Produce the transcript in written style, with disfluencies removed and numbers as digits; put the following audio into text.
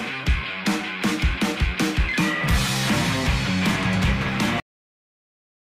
(no speech)